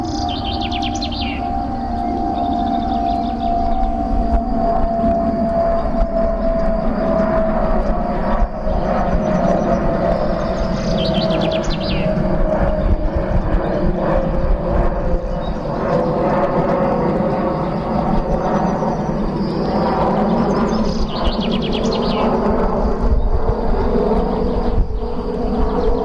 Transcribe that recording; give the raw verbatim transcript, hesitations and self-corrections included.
(no speech)